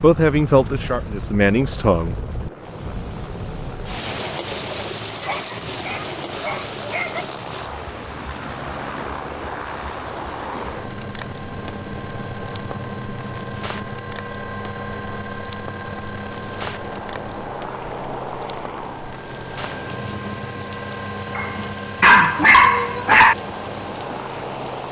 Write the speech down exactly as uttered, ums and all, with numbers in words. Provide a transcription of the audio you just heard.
both having felt the sharpness of Manning's tongue.